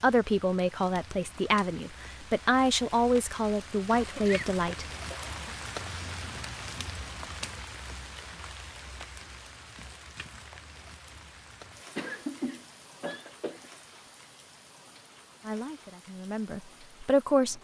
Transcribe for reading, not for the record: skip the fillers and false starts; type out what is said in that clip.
Other people may call that place the Avenue, but I shall always call it the White Way of Delight. I like that I can remember, but of course,